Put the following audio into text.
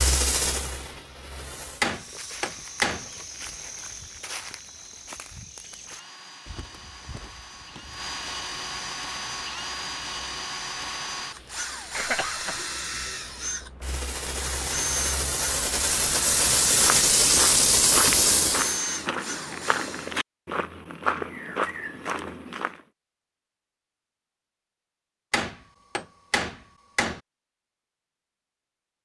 (no speech)